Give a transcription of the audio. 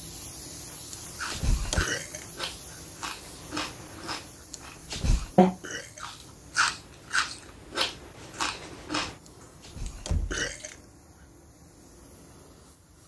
(no speech)